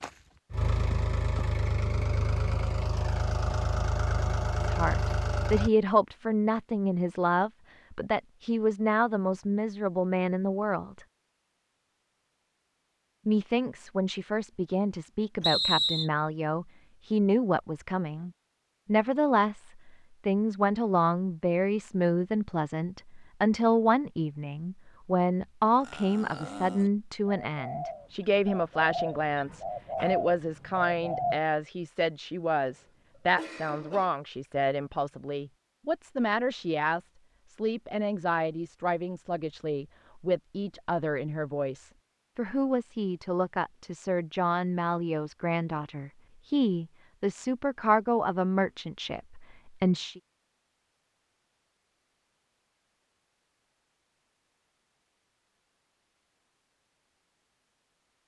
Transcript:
Heart, that he had hoped for nothing in his love, but that he was now the most miserable man in the world. Methinks when she first began to speak about Captain Malyoe, he knew what was coming. Nevertheless, things went along very smooth and pleasant, until one evening, when all came of a sudden to an end. She gave him a flashing glance, and it was as kind as he said she was. "That sounds wrong," she said impulsively. "What's the matter?" she asked, sleep and anxiety striving sluggishly with each other in her voice. For who was he to look up to Sir John Malyoe's granddaughter? He, the supercargo of a merchant ship, and she